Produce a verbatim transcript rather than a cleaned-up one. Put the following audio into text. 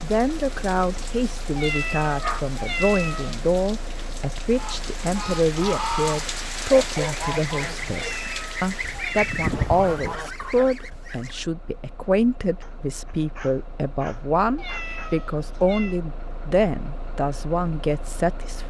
Then the crowd hastily retired from the drawing-room door, at which the emperor reappeared, talking to the hostess. That one always could and should be acquainted with people above one, because only then does one get satisfied